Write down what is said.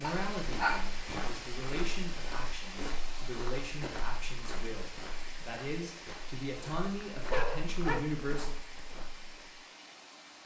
Morality is the relation of actions to the relation of actions willed, that is, to the autonomy of potential universal